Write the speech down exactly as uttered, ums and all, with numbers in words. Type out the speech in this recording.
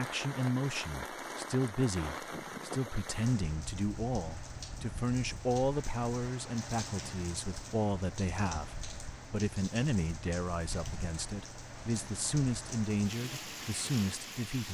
action and motion, still busy, still pretending to do all, to furnish all the powers and faculties with all that they have. But if an enemy dare rise up against it, it is the soonest endangered, the soonest defeated.